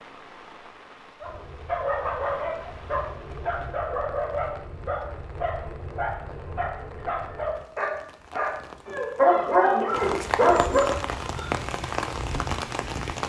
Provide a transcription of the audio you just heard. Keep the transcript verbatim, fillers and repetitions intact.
(no speech)